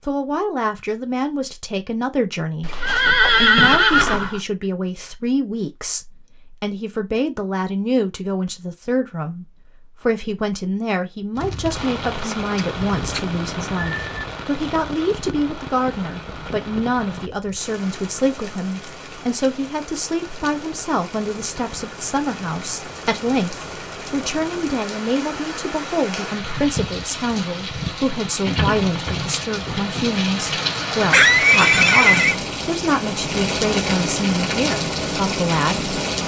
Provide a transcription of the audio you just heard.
For a while after, the man was to take another journey, and now he said he should be away 3 weeks, and he forbade the lad anew to go into the third room, for if he went in there, he might just make up his mind at once to lose his life. So he got leave to be with the gardener, but none of the other servants would sleep with him, and so he had to sleep by himself under the steps of the summer house. At length, returning day enabled me to behold the unprincipled scoundrel who had so violently disturbed my feelings. Well, after all, there's not much to be afraid of on seeing here, thought the lad.